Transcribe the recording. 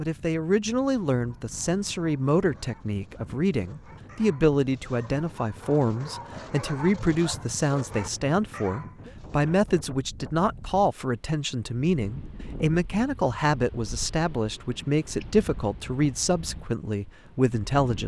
But if they originally learned the sensory motor technique of reading, the ability to identify forms and to reproduce the sounds they stand for, by methods which did not call for attention to meaning, a mechanical habit was established which makes it difficult to read subsequently with intelligence.